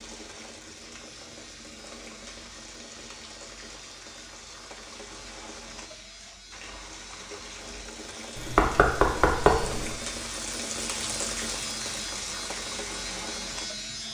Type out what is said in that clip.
(no speech)